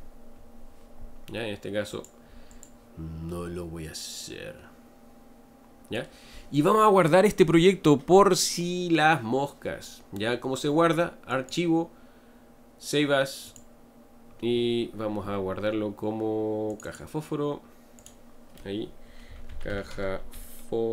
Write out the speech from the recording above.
¿Ya? En este caso no lo voy a hacer. ¿Ya? Y vamos a guardar este proyecto por si las moscas. ¿Ya? ¿Cómo se guarda? Archivo, Save As. Y vamos a guardarlo como caja fósforo. Ahí. Caja